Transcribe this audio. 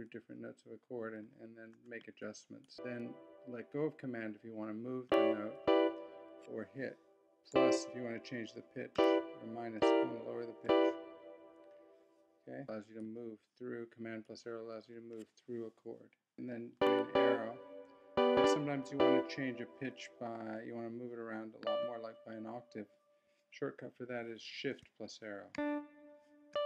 different notes of a chord and then make adjustments. Then let go of Command if you want to move the note, or hit plus if you want to change the pitch, or minus if you want to lower the pitch. Okay, allows you to move through. Command plus arrow allows you to move through a chord. And then do an arrow. And sometimes you want to change a pitch by, you want to move it around a lot more, like by an octave. Shortcut for that is Shift plus arrow.